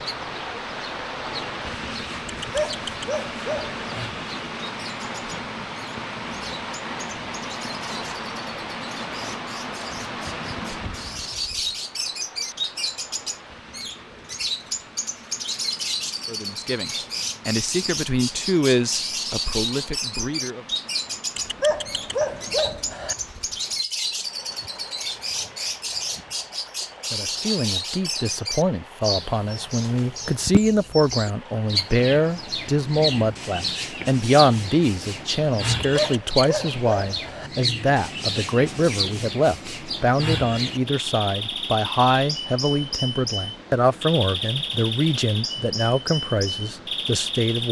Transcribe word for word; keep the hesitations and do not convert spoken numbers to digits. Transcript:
Further misgiving. And his secret between two is a prolific breeder of... But a feeling of deep disappointment fell upon us when we could see in the foreground only bare, dismal mudflats, and beyond these a channel scarcely twice as wide as that of the great river we had left, bounded on either side by high, heavily timbered land. Cut off from Oregon, the region that now comprises the state of